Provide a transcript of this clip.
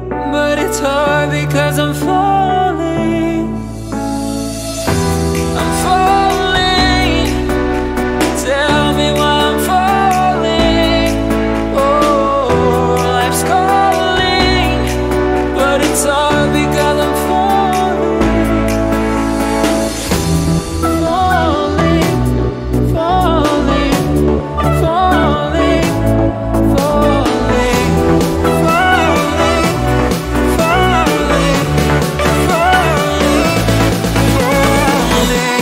but it's hard because I'm falling. I'm falling. Tell me why I'm falling. Oh, life's calling, but it's hard because I'm falling. Falling, falling, falling, falling, falling, falling, falling, falling.